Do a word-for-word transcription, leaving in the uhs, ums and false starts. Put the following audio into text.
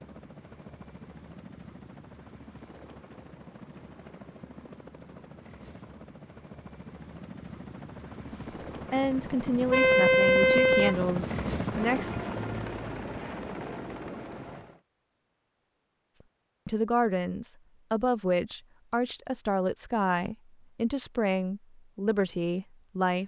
And continually snuffing the two candles next to the gardens, above which arched a starlit sky, into spring, liberty, life,